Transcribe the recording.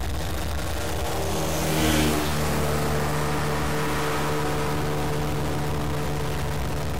(no speech)